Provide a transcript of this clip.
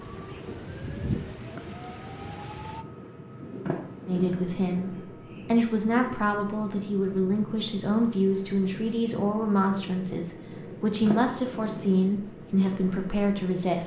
mated with him, and it was not probable that he would relinquish his own views to entreaties or remonstrances which he must have foreseen and have been prepared to resist.